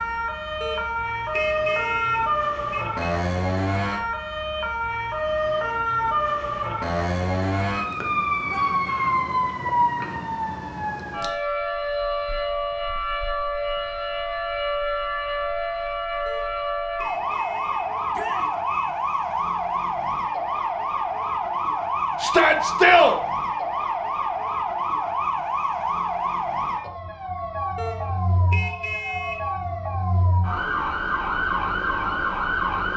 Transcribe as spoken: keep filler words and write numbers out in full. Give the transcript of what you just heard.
Stand still!